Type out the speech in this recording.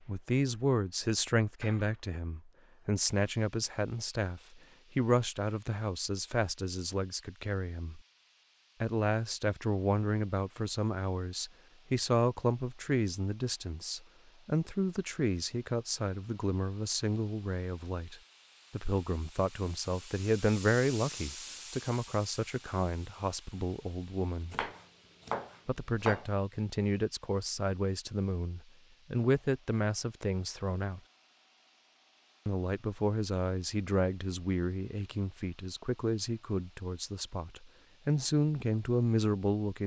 With these words his strength came back to him, and snatching up his hat and staff, he rushed out of the house as fast as his legs could carry him. At last, after wandering about for some hours, he saw a clump of trees in the distance, and through the trees he caught sight of the glimmer of a single ray of light. The pilgrim thought to himself that he had been very lucky to come across such a kind, hospitable old woman. But the projectile continued its course sideways to the moon, and with it the mass of things thrown out. In the light before his eyes he dragged his weary, aching feet as quickly as he could towards the spot, and soon came to a miserable-looking